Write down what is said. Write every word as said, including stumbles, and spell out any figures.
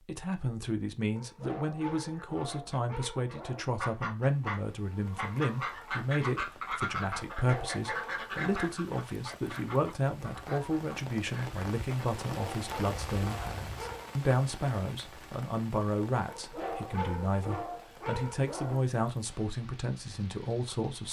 It happened through these means that when he was in course of time persuaded to trot up and rend the murderer limb from limb, he made it, for dramatic purposes, a little too obvious that he worked out that awful retribution by licking butter off his blood-stained hands. Down sparrows and unburrow rats, he can do neither, and he takes the boys out on sporting pretences into all sorts of